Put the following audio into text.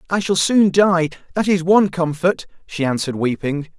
"I shall soon die, that is one comfort," she answered, weeping.